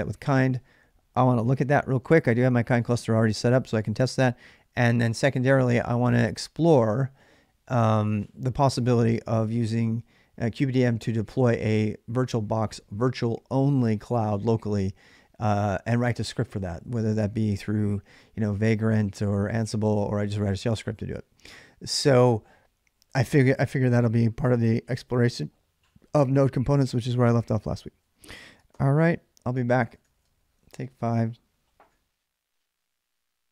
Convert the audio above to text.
with kind. I want to look at that real quick. I do have my kind cluster already set up so I can test that. And then secondarily, I want to explore the possibility of using KubeADM to deploy a VirtualBox virtual-only cloud locally and write a script for that, whether that be through Vagrant or Ansible, or I just write a shell script to do it. So I figure that'll be part of the exploration of node components, which is where I left off last week. All right, I'll be back. Take 5.